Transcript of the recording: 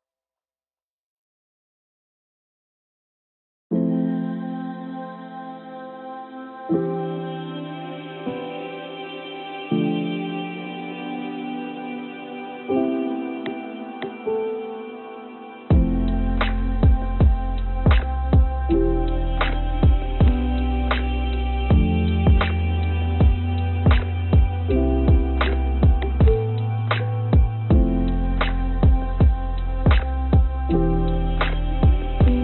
(no speech)